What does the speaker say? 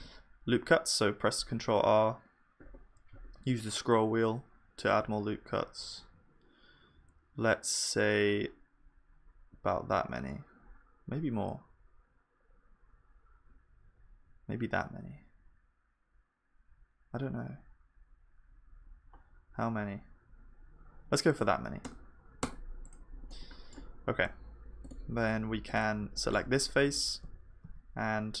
loop cuts, so press Ctrl R, use the scroll wheel to add more loop cuts. Let's say about that many, maybe more, maybe that many. I don't know. How many? Let's go for that many. Okay. Then we can select this face and